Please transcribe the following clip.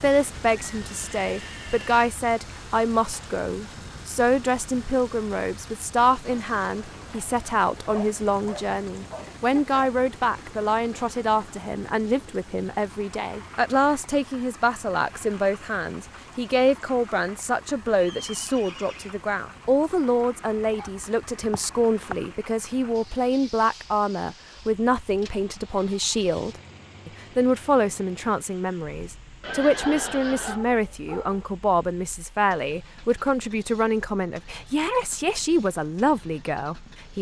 Phyllis begged him to stay, but Guy said, "I must go." So, dressed in pilgrim robes, with staff in hand, he set out on his long journey. When Guy rode back, the lion trotted after him and lived with him every day. At last, taking his battle-axe in both hands, he gave Colbrand such a blow that his sword dropped to the ground. All the lords and ladies looked at him scornfully because he wore plain black armour with nothing painted upon his shield. Then would follow some entrancing memories, to which Mr. and Mrs. Merrithew, Uncle Bob and Mrs. Fairley, would contribute a running comment of, "Yes, she was a lovely girl."